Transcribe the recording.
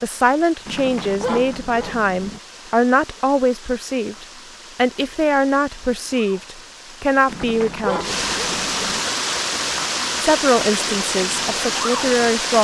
The silent changes made by time are not always perceived, and if they are not perceived, cannot be recounted. Several instances of such literary fraud